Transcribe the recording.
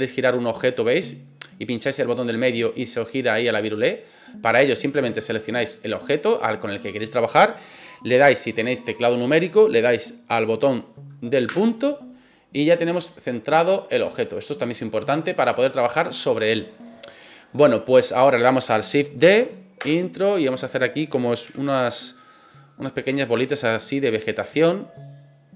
girar un objeto, ¿veis? Y pincháis el botón del medio y se os gira ahí a la virulé. Para ello simplemente seleccionáis el objeto con el que queréis trabajar, le dais, si tenéis teclado numérico, le dais al botón del punto y ya tenemos centrado el objeto. Esto también es importante para poder trabajar sobre él. Bueno, pues ahora le damos al Shift D, intro, y vamos a hacer aquí como unas pequeñas bolitas así de vegetación.